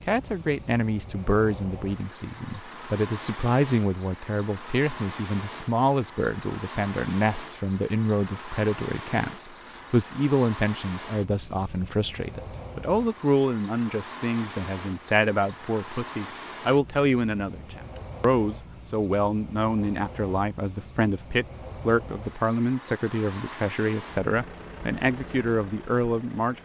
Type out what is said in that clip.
Cats are great enemies to birds in the breeding season, but it is surprising with what terrible fierceness even the smallest birds will defend their nests from the inroads of predatory cats, whose evil intentions are thus often frustrated. But all the cruel and unjust things that have been said about poor Pussy I will tell you in another chapter. Rose, so well known in after life as the friend of Pitt, Clerk of the Parliament, Secretary of the Treasury, etc., and executor of the Earl of March